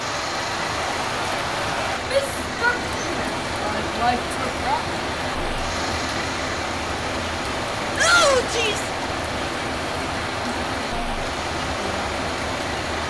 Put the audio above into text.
I'd like to rock. Oh, jeez!